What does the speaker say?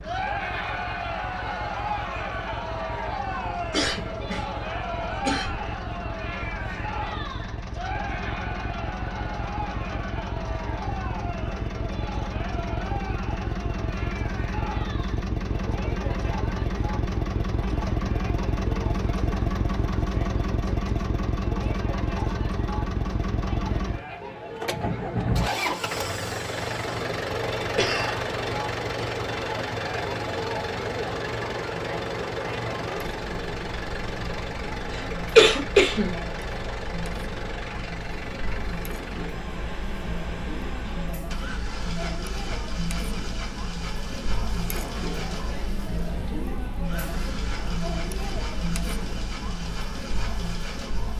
(no speech)